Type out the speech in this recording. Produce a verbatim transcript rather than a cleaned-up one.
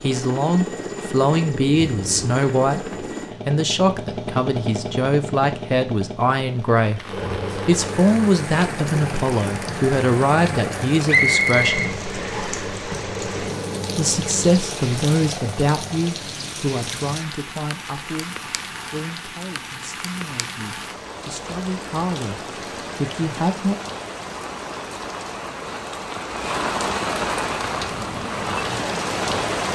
His long, flowing beard was snow white, and the shock that covered his Jove-like head was iron grey. His form was that of an Apollo who had arrived at years of discretion. The success of those about you who are trying to climb upward will encourage and stimulate you to struggle harder if you have not